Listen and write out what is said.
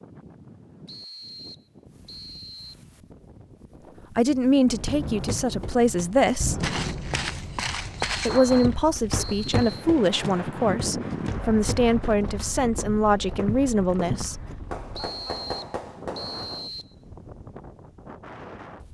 I didn't mean to take you to such a place as this. It was an impulsive speech, and a foolish one, of course, from the standpoint of sense and logic and reasonableness.